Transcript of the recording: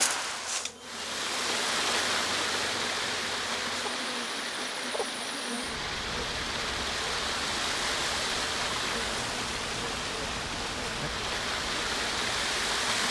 (no speech)